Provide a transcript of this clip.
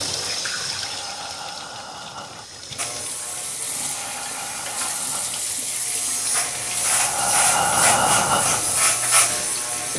(no speech)